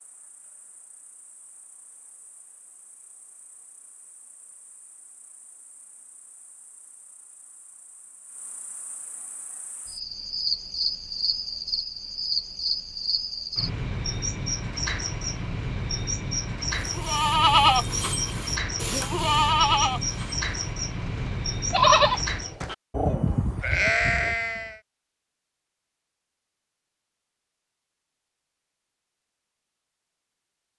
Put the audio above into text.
(no speech)